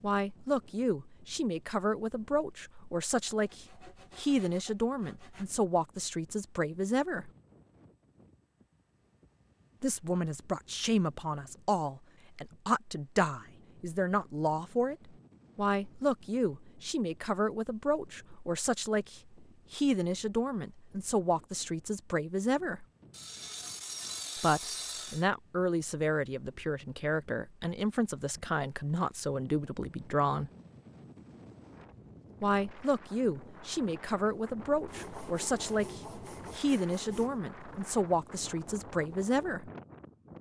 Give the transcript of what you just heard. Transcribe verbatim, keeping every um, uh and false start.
Why, look you, she may cover it with a brooch, or such like heathenish adornment, and so walk the streets as brave as ever. This woman has brought shame upon us all, and ought to die. Is there not law for it? Why, look you, she may cover it with a brooch, or such like heathenish adornment, and so walk the streets as brave as ever. But, in that early severity of the Puritan character, an inference of this kind could not so indubitably be drawn. Why, look you, she may cover it with a brooch, or such like heathenish adornment, and so walk the streets as brave as ever.